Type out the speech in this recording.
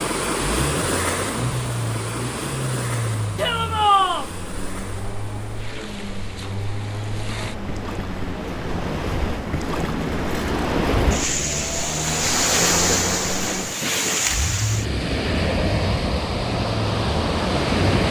(no speech)